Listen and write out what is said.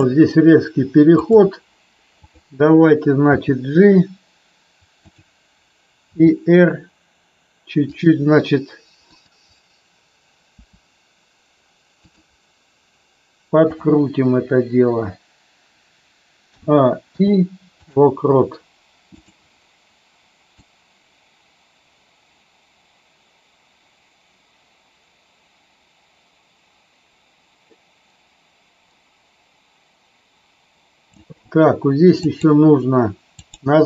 Здесь резкий переход. Давайте, значит, G и R чуть-чуть, значит, подкрутим это дело. И вокрот. Так, вот здесь еще нужно